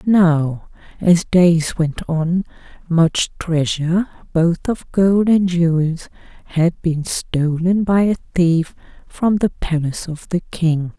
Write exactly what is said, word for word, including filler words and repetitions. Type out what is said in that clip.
Now, as days went on, much treasure, both of gold and jewels, had been stolen by a thief from the palace of the king.